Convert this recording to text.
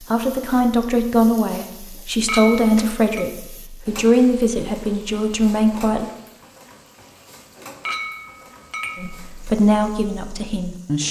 After the kind doctor had gone away, she stole down to Frederick, who during the visit had been adjured to remain quiet, but now given up to him.